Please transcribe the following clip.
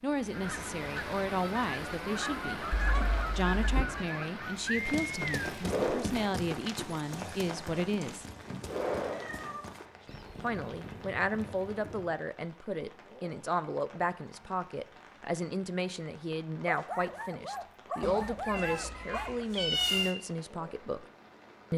nor is it necessary or at all wise that they should be. John attracts Mary, and she appeals to him because the personality of each one is what it is. Finally, when Adam folded up the letter and put it in its envelope back in his pocket, as an intimation that he had now quite finished, the old diplomatist carefully made a few notes in his pocketbook.